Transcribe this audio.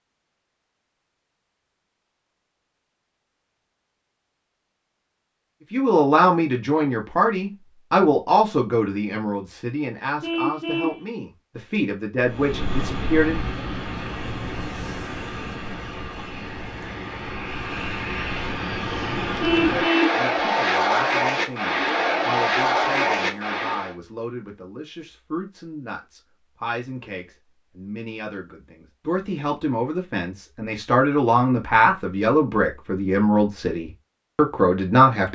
If you will allow me to join your party, I will also go to the Emerald City and ask Oz to help me. The feet of the dead witch have disappeared in. While a big table nearby was loaded with delicious fruits and nuts, pies and cakes, and many other good things. Dorothy helped him over the fence, and they started along the path of yellow brick for the Emerald City. Scarecrow did not have